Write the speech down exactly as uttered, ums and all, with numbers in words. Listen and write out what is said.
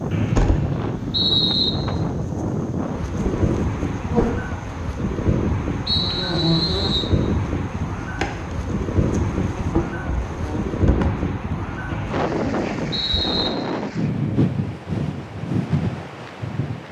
(no speech)